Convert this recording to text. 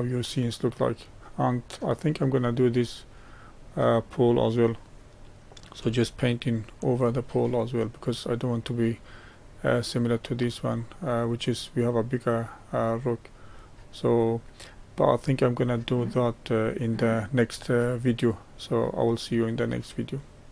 your scenes look like. And I think I'm gonna do this pole as well, so just painting over the pole as well, because I don't want to be similar to this one, which is we have a bigger rock. So but I think I'm gonna do that in the next video, so I will see you in the next video.